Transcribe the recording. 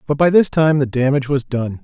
But by this time the damage was done.